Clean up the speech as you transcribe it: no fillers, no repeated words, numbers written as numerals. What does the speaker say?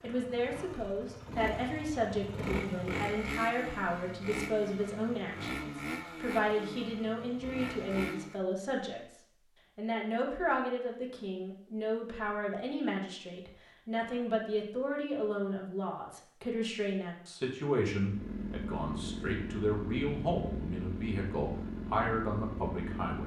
It was there supposed that every subject of England had entire power to dispose of his own actions, provided he did no injury to any of his fellow subjects, and that no prerogative of the king, no power of any magistrate, nothing but the authority alone of laws could restrain them. Situation had gone straight to their real home in a vehicle hired on the public highway.